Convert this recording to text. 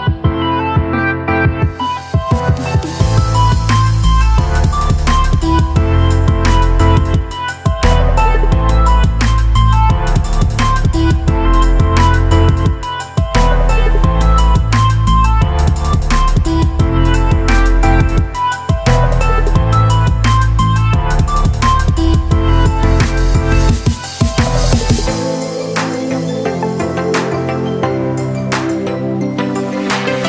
(no speech)